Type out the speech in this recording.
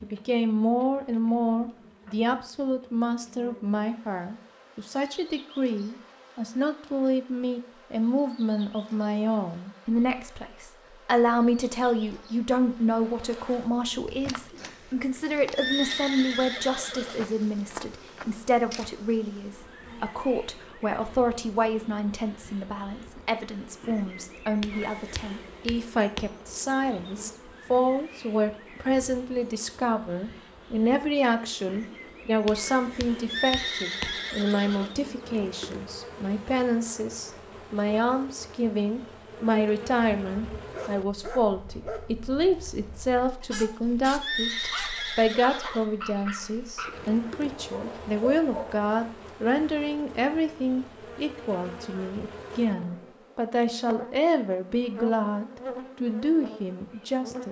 He became more and more the absolute master of my heart, to such a degree as not to leave me a movement of my own. In the next place, allow me to tell you, you don't know what a court-martial is, and consider it as an assembly where justice is administered instead of what it really is, a court where authority weighs 9/10 in the balance and evidence forms only the other 10. If I kept silence, faults were presently discovered. In every action there was something defective in my mortifications, my penances, my almsgiving, my retirement. I was faulty. It leaves itself to be conducted by God's providences and creature, the will of God rendering everything equal to me again. But I shall ever be glad to do him justice.